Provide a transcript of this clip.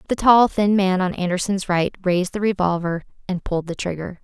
The tall, thin man on Anderson's right raised the revolver and pulled the trigger.